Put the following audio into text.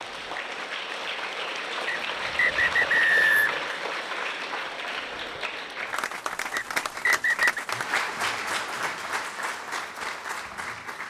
(no speech)